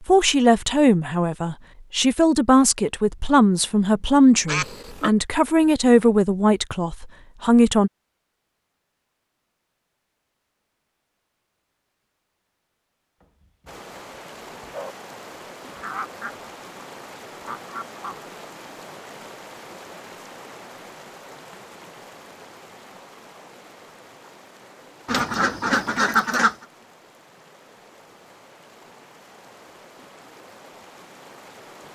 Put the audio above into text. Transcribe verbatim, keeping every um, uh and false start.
Before she left home, however, she filled a basket with plums from her plum tree and, covering it over with a white cloth, hung it on